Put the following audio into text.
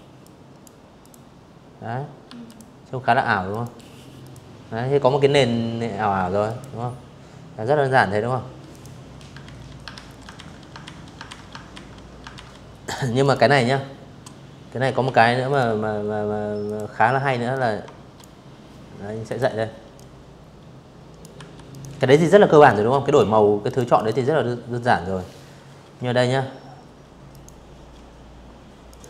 Đấy, trông khá là ảo đúng không? Đấy, thì có một cái nền ảo rồi đúng không? Đấy, rất đơn giản thế đúng không? Nhưng mà cái này nhá, cái này có một cái nữa mà khá là hay nữa là đấy, anh sẽ dạy đây. Cái đấy thì rất là cơ bản rồi đúng không? Cái đổi màu, cái thứ chọn đấy thì rất là đơn giản rồi. Như ở đây nhá,